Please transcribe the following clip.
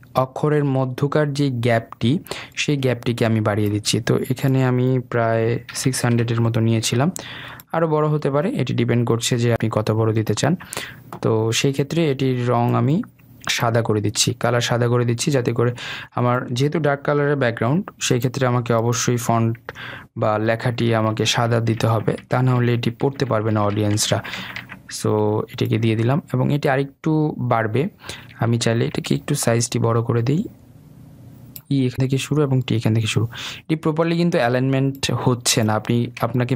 অক্ষরের মধ্যকার যে গ্যাপটি সেই গ্যাপটিকে আমি বাড়িয়ে দিচ্ছি। তো এখানে আমি প্রায় 600 মতো নিয়েছিলাম, আরও বড় হতে পারে, এটি ডিপেন্ড করছে যে আপনি কত বড় দিতে চান। তো সেই ক্ষেত্রে এটির রং আমি সাদা করে দিচ্ছি, কালার সাদা করে দিচ্ছি, যাতে করে আমার যেহেতু ডার্ক কালারের ব্যাকগ্রাউন্ড সেই ক্ষেত্রে আমাকে অবশ্যই ফন্ট বা লেখাটি আমাকে সাদা দিতে হবে, তা না হলে এটি পড়তে পারবে না অডিয়েন্সরা। সো এটাকে দিয়ে দিলাম এবং এটি আরেকটু বাড়বে। আমি চাইলে এটাকে একটু সাইজটি বড় করে দিই। ই এখান থেকে শুরু এবং টি এখান থেকে শুরু। এটি প্রপারলি কিন্তু অ্যালাইনমেন্ট হচ্ছে না, আপনাকে